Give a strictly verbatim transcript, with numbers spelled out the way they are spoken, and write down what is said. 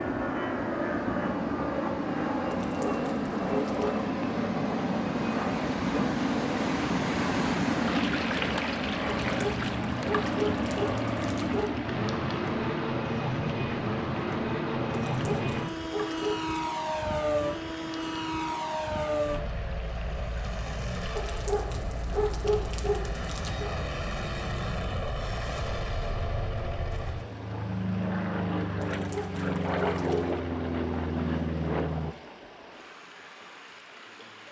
(no speech)